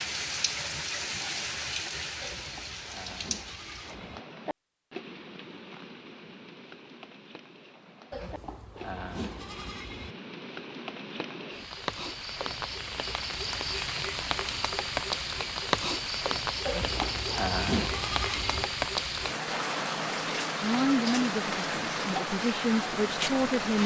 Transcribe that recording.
Uh, uh, Among the many difficulties and oppositions which thwarted him